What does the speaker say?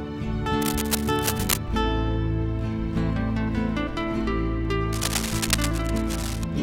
(no speech)